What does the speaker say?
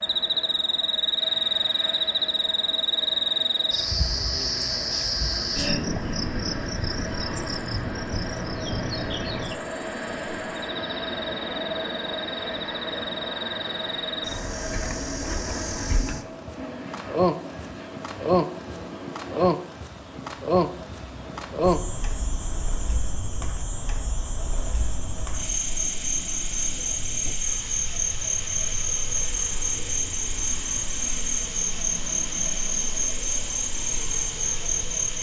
Oh, oh, oh, oh, oh.